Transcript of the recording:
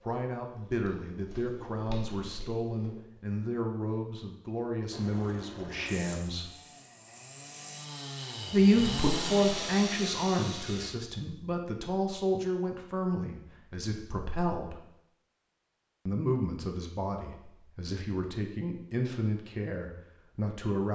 cried out bitterly that their crowns were stolen and their robes of glorious memories were shams. The youth put forth anxious arms to assist him, but the tall soldier went firmly, as if propelled, in the movements of his body, as if he were taking infinite care not to arouse